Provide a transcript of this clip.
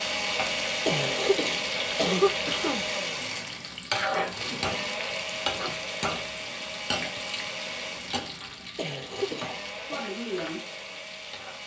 (no speech)